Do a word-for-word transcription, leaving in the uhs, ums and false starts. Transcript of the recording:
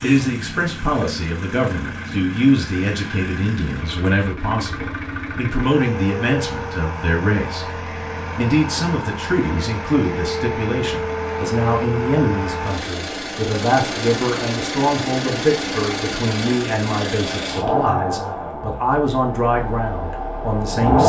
It is the express policy of the government to use the educated Indians whenever possible in promoting the advancement of their race. Indeed, some of the treaties include this stipulation. Is now in the enemy's country, with a vast river and the stronghold of Vicksburg between me and my basic supplies, but I was on dry ground, on the same